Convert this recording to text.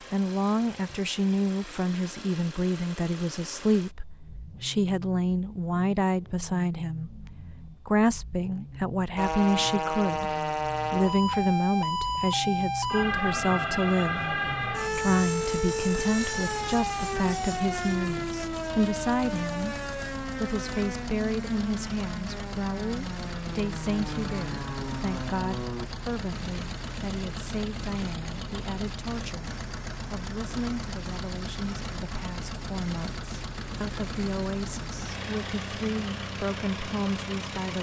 and long after she knew from his even breathing that he was asleep, she had lain wide-eyed beside him, grasping at what happiness she could, living for the moment as she had schooled herself to live, trying to be content with just the fact of his nearness. And beside him, with his face buried in his hands, Raoul de Saint Hubert thanked God fervently that he had saved Diana the added torture of listening to the revelations of the past 4 months. Out of the oasis, with the 3 broken palm trees by the